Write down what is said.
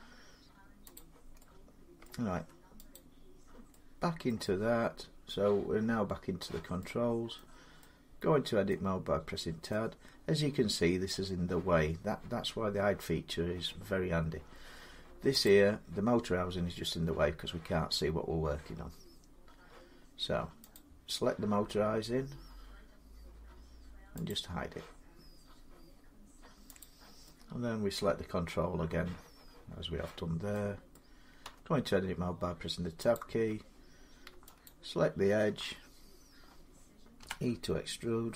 Right, back into that. So we're now back into the controls. Go into edit mode by pressing Tab. As you can see, this is in the way. That's why the hide feature is very handy. This here, the motor housing, is just in the way because we can't see what we're working on. So select the motor housing and just hide it. And then we select the control again, as we have done there. Go into edit mode by pressing the Tab key. Select the edge, E to extrude,